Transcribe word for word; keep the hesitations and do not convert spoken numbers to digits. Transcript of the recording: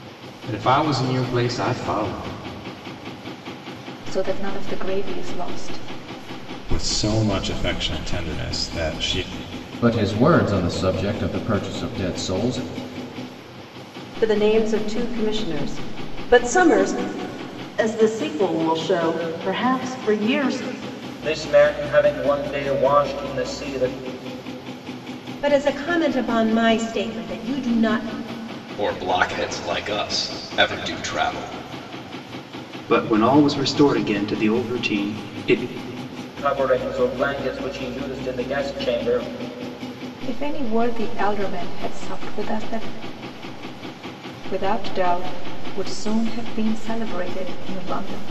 And if I was in your place, I'd follow. So that none of the gravy is lost. With so much affection and tenderness that she... But his words on the subject of the purchase of dead souls... For the names of two commissioners. But Summers, as the sequel will show, perhaps for years... This man having one day washed in the sea that... But as a comment upon my statement that you do not... Or blockheads like us ever do travel. But when all was restored again to the old routine, it... Coverings or blankets which he used in the guest chamber. If any worthy alderman had supped with us, that without doubt would soon have been celebrated in London.